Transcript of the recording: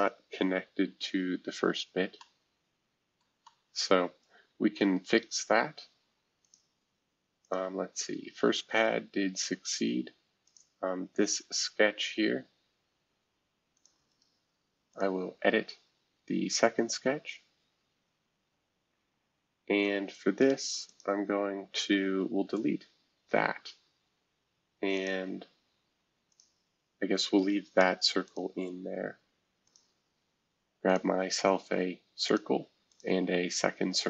not connected to the first bit. So we can fix that. Let's see, first pad did succeed. This sketch here, I will edit the second sketch. And for this, we'll delete that. And I guess we'll leave that circle in there. Grab myself a circle and a second circle.